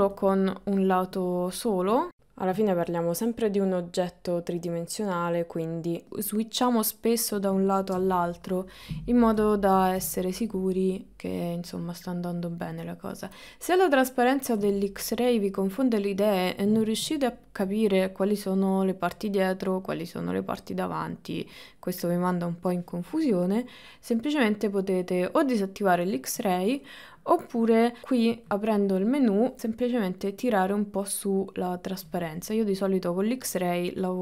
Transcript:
con un lato solo. Alla fine parliamo sempre di un oggetto tridimensionale, quindi switchiamo spesso da un lato all'altro in modo da essere sicuri che insomma sta andando bene la cosa. Se la trasparenza dell'X-ray vi confonde le idee e non riuscite a capire quali sono le parti dietro, quali sono le parti davanti, questo vi manda un po' in confusione, semplicemente potete o disattivare l'X-ray oppure qui, aprendo il menu, semplicemente tirare un po' su la trasparenza. Io di solito con l'X-ray lavoro